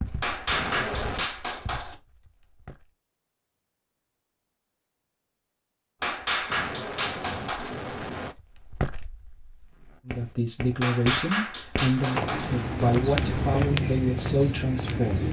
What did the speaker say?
This declaration and by what power they will so transform.